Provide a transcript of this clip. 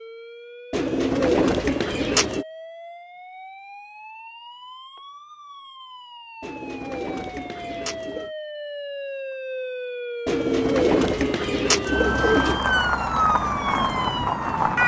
(no speech)